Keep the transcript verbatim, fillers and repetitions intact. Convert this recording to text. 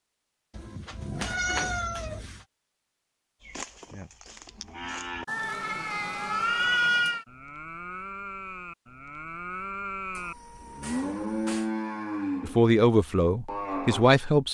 Yeah. Before the overflow, his wife helps